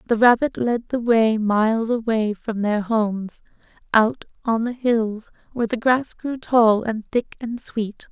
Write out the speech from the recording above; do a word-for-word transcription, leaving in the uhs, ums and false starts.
The rabbit led the way miles away from their homes, out on the hills where the grass grew tall and thick and sweet.